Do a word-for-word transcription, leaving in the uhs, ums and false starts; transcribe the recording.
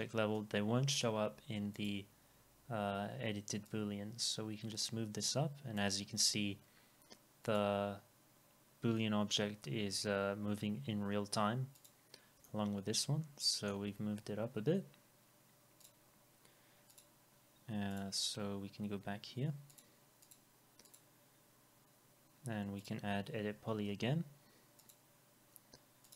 level, they won't show up in the uh, edited booleans. So we can just move this up, and as you can see, the boolean object is uh, moving in real time along with this one. So we've moved it up a bit. Uh, so we can go back here and we can add edit poly again.